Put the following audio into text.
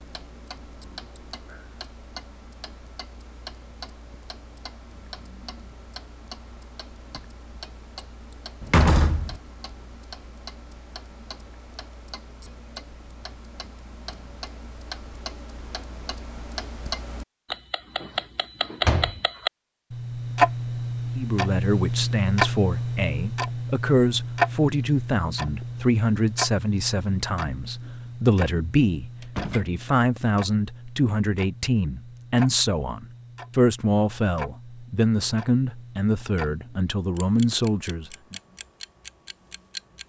Hebrew letter, which stands for A, occurs 42,377 times, the letter B 35,218, and so on. First wall fell, then the second and the third, until the Roman soldiers